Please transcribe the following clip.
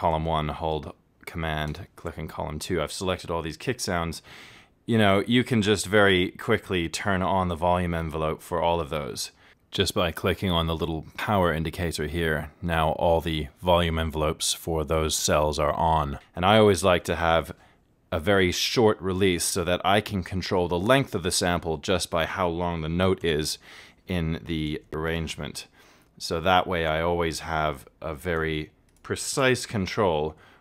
column 1, hold Command, click on column 2. I've selected all these kick sounds. You know, you can just very quickly turn on the volume envelope for all of those just by clicking on the little power indicator here. Now all the volume envelopes for those cells are on. And I always like to have a very short release so that I can control the length of the sample just by how long the note is in the arrangement. So that way I always have a very precise control